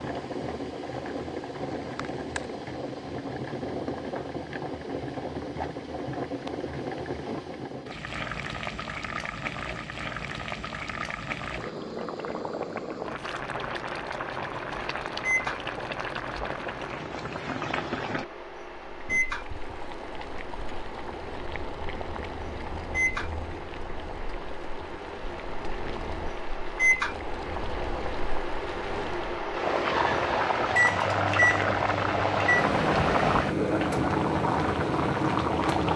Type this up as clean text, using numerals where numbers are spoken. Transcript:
(no speech)